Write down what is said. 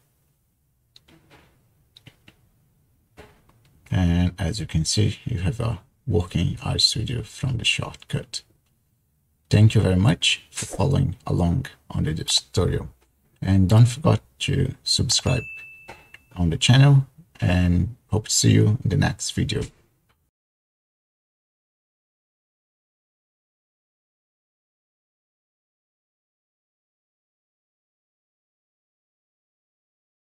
And as you can see, you have a working RStudio from the shortcut. Thank you very much for following along on the tutorial. And don't forget to subscribe on the channel, and hope to see you in the next video.